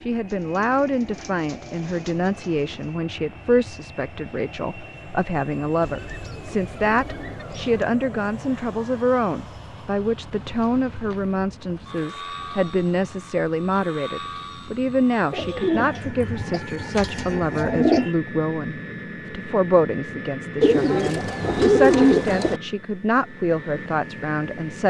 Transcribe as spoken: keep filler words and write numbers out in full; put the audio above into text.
She had been loud and defiant in her denunciation when she had first suspected Rachel of having a lover. Since that, she had undergone some troubles of her own, by which the tone of her remonstrances had been necessarily moderated. But even now she could not forgive her sister such a lover as Luke Rowan, to forebodings against this young man, to such extent that she could not wheel her thoughts round and settle